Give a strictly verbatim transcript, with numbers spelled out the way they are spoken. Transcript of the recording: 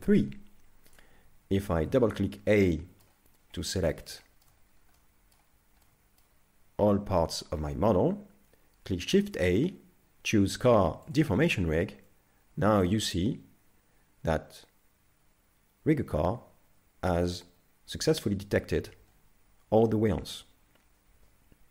three. If I double click A to select all parts of my model, click Shift A, choose Car Deformation Rig. Now you see that Rigger Car has successfully detected all the wheels.